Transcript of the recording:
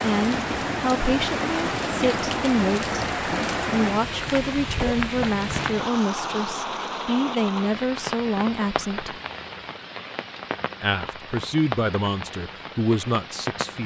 and how patiently sit and wait, and watch for the return of her master or mistress, be they never so long absent. Aft, pursued by the monster, who was not 6 feet